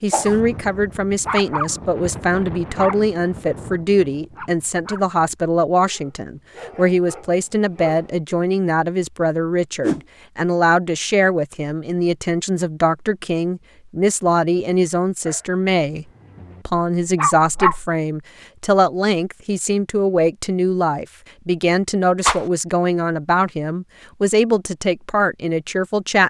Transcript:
He soon recovered from his faintness, but was found to be totally unfit for duty and sent to the hospital at Washington, where he was placed in a bed adjoining that of his brother Richard, and allowed to share with him in the attentions of Dr. King, Miss Lottie, and his own sister May, upon his exhausted frame, till at length he seemed to awake to new life, began to notice what was going on about him, was able to take part in a cheerful chat